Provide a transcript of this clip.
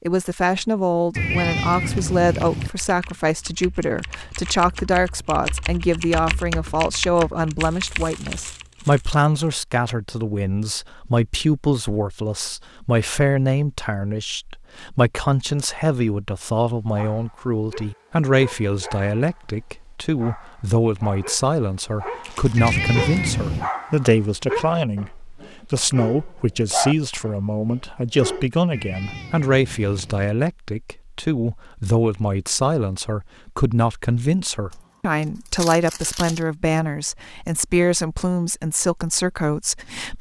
It was the fashion of old, when an ox was led out for sacrifice to Jupiter, to chalk the dark spots and give the offering a false show of unblemished whiteness. My plans are scattered to the winds, my pupils worthless, my fair name tarnished, my conscience heavy with the thought of my own cruelty. And Raphael's dialectic, too, though it might silence her, could not convince her. The day was declining. The snow, which had ceased for a moment, had just begun again. And Raphael's dialectic, too, though it might silence her, could not convince her. To light up the splendour of banners, and spears and plumes and silken surcoats,